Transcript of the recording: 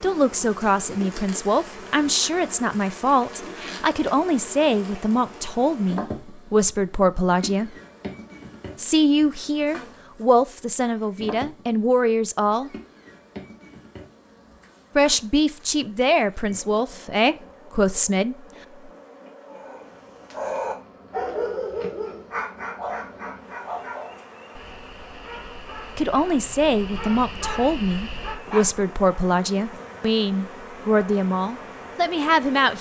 "Don't look so cross at me, Prince Wolf. I'm sure it's not my fault. I could only say what the monk told me," whispered poor Pelagia. "See you here, Wulf the son of Ovida, and warriors all?" "Fresh beef cheap there, Prince Wolf, eh?" quoth Smid. "Could only say what the monk told me," whispered poor Pelagia. "Queen," roared the Amal, "let me have him out